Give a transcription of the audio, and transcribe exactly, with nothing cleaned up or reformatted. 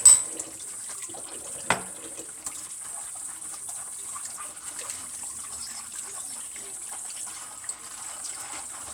(no speech)